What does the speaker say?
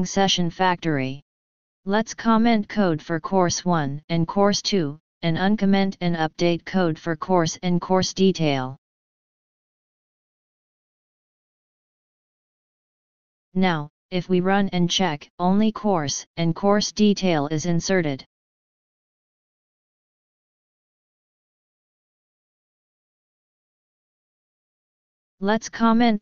Session Factory. Let's comment code for Course 1 and Course 2, and uncomment and update code for course and course detail. Now, if we run and check, only course and course detail is inserted. Let's comment